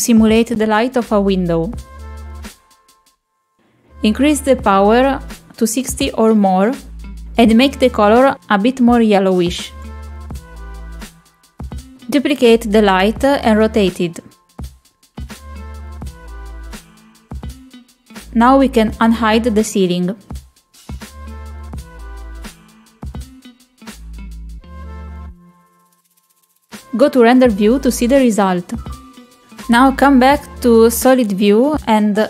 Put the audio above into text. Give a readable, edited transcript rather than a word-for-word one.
Simulate the light of a window. Increase the power to 60 or more and make the color a bit more yellowish. Duplicate the light and rotate it. Now we can unhide the ceiling. Go to Render View to see the result. Now come back to Solid View and